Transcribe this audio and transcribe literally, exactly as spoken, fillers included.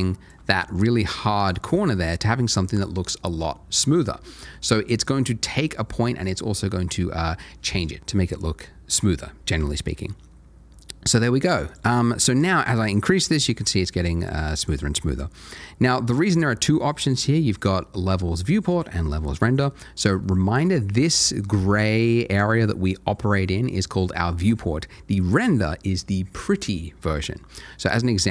that really hard corner there to having something that looks a lot smoother. So it's going to take a point and it's also going to uh, change it to make it look smoother, generally speaking. So there we go. Um, so now as I increase this, you can see it's getting uh, smoother and smoother. Now, the reason there are two options here, you've got levels viewport and levels render. So reminder, this gray area that we operate in is called our viewport. The render is the pretty version. So as an example,